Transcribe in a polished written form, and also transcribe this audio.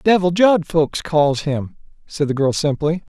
"Devil Judd, folks calls him," said the girl simply.